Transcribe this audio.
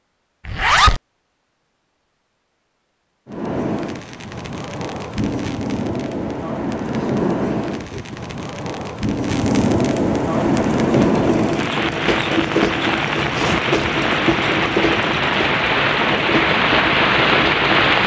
(no speech)